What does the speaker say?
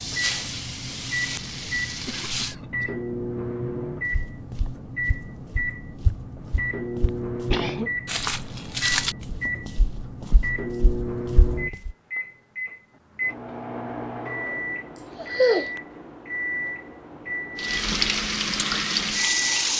(no speech)